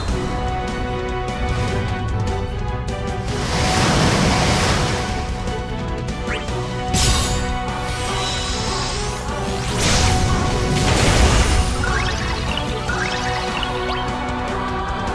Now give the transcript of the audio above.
(no speech)